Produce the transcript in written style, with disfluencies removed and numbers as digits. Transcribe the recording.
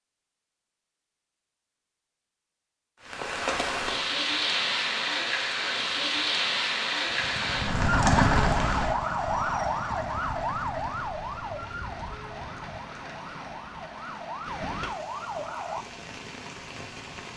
(no speech)